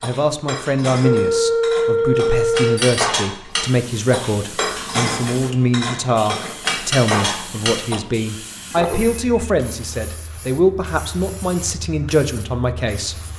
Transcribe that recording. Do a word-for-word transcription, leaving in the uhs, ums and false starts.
I have asked my friend Arminius of Budapest University to make his record, and from all the means guitar, tell me of what he has been. I appeal to your friends, he said. They will perhaps not mind sitting in judgment on my case.